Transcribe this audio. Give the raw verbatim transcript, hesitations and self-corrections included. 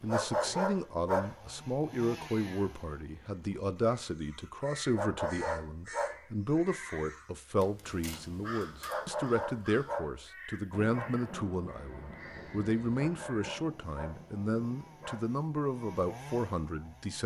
In the succeeding autumn, a small Iroquois war party had the audacity to cross over to the island and build a fort of felled trees in the woods. This directed their course to the Grand Manitoulin Island, where they remained for a short time, and then, to the number of about four hundred, descended